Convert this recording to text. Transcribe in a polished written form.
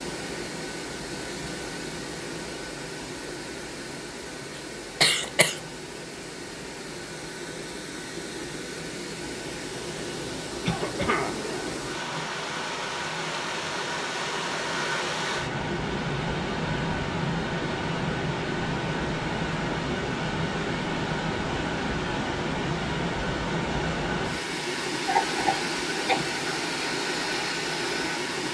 (no speech)